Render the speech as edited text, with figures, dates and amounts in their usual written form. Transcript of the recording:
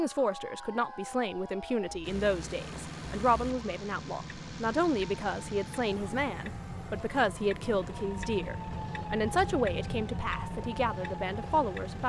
King's foresters could not be slain with impunity in those days, and Robin was made an outlaw, not only because he had slain his man, but because he had killed the king's deer. And in such a way it came to pass that he gathered a band of followers about